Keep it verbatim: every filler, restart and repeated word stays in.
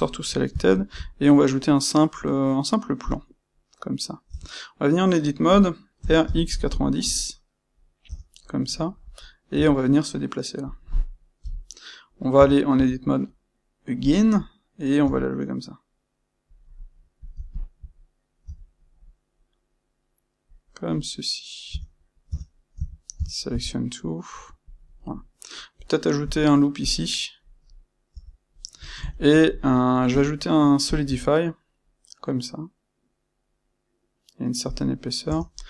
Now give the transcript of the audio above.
store to selected, et on va ajouter un simple, euh, un simple plan, comme ça. On va venir en edit mode, R X quatre-vingt-dix, comme ça, et on va venir se déplacer là. On va aller en edit mode again, et on va la jouer comme ça. Comme ceci. Sélectionne tout. Voilà. Peut-être ajouter un loop ici. Et un, je vais ajouter un solidify, comme ça. Il y a une certaine épaisseur.